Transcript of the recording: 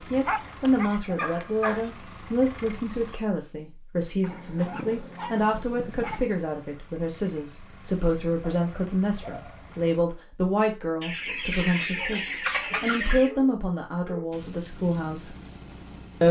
Yet, when the master read the letter, Mliss listened to it carelessly, received it submissively, and afterward cut figures out of it with her scissors, supposed to represent Clytemnestra, labeled "the white girl" to prevent mistakes, and impaled them upon the outer walls of the schoolhouse.